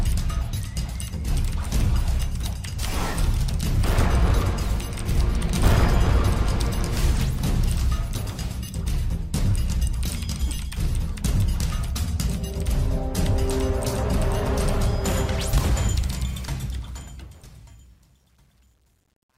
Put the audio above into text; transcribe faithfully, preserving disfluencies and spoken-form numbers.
(no speech)